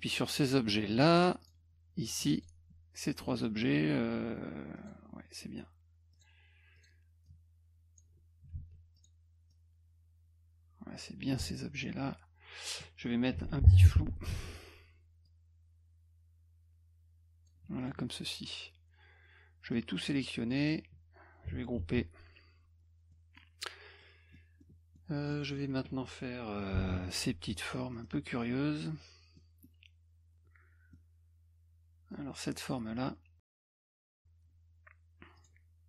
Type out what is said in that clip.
Puis sur ces objets-là, ici, ces 3 objets, ouais, c'est bien. Ouais, c'est bien ces objets-là. Je vais mettre un petit flou. Voilà, comme ceci. Je vais tout sélectionner. Je vais grouper. Je vais maintenant faire ces petites formes un peu curieuses. Alors cette forme-là,